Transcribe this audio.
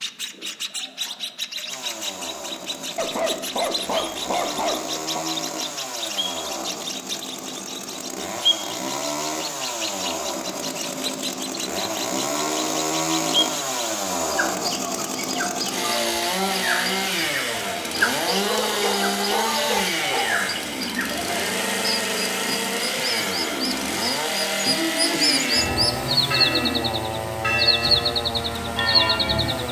(no speech)